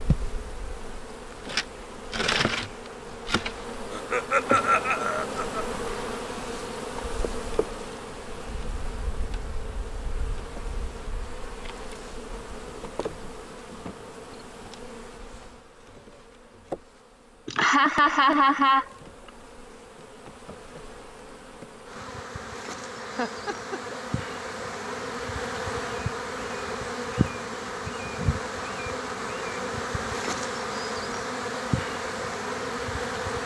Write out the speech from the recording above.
Ha ha ha ha ha.